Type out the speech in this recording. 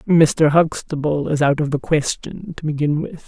Mr. Huxtable is out of the question to begin with.